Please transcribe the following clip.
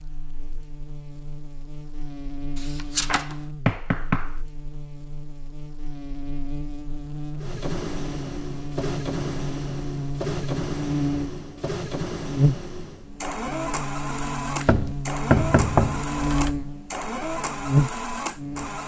(no speech)